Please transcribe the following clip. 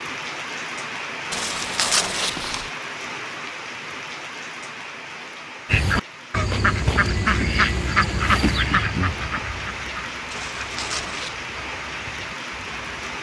(no speech)